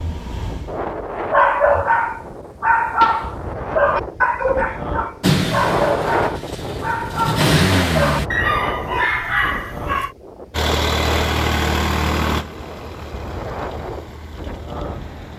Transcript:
(no speech)